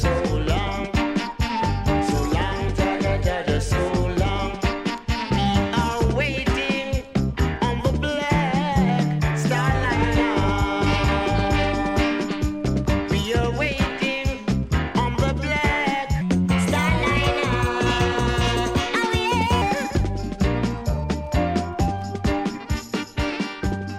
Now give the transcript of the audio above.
(no speech)